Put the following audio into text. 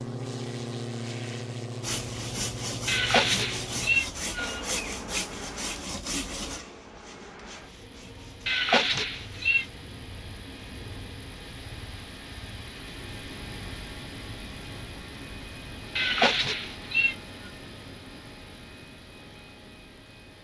(no speech)